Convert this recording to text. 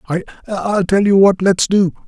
I'll tell you what, let's do.